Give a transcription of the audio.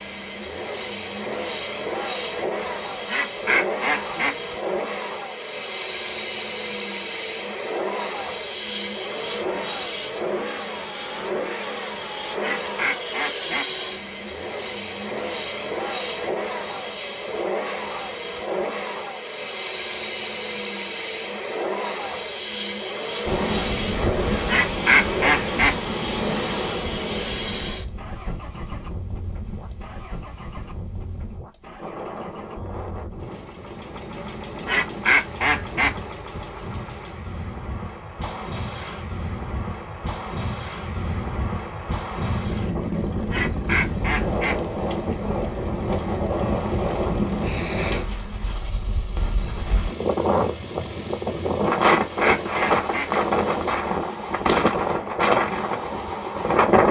(no speech)